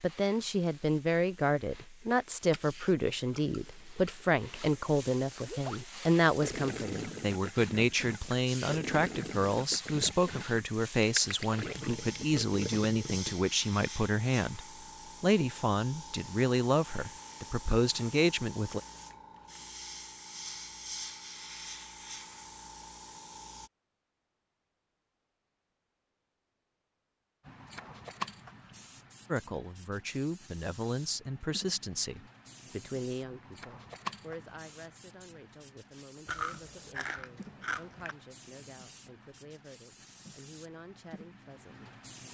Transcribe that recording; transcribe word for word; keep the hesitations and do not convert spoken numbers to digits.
But then she had been very guarded, not stiff or prudish indeed, but frank and cold enough with him, and that was comforting. They were good-natured, plain, unattractive girls, who spoke of her to her face as one who could easily do anything to which she might put her hand. Lady Fawn did really love her. The proposed engagement with miracle of virtue, benevolence, and persistency between the young people, for his eye rested on Rachel with a momentary look of inquiry, unconscious, no doubt, and quickly averted, and he went on chatting pleasantly.